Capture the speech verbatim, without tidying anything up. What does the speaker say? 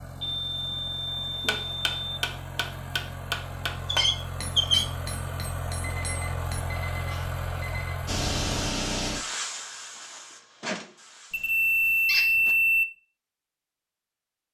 (no speech)